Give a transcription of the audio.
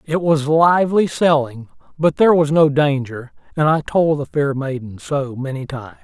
It was lively selling, but there was no danger, and I told the fair maiden so many times.